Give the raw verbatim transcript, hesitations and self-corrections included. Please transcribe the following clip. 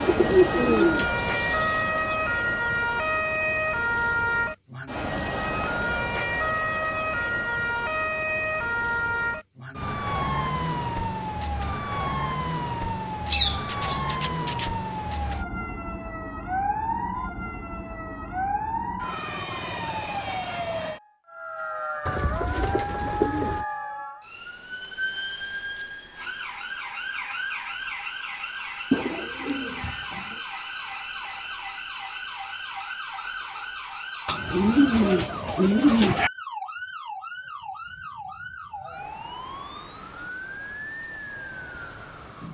(no speech)